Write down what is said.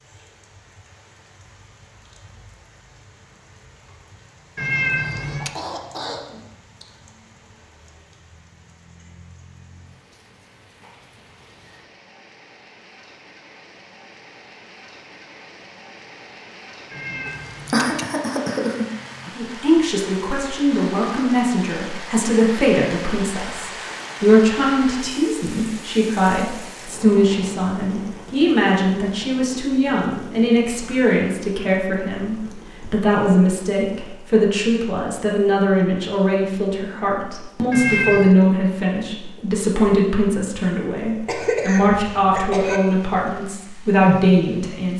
Anxiously questioned the welcome messenger as to the fate of the princess. "You're trying to tease me," she cried, as soon as she saw him. He imagined that she was too young and inexperienced to care for him, but that was a mistake, for the truth was that another image already filled her heart. Almost before the note had finished, the disappointed princess turned away and marched off to her own apartments without deigning to answer.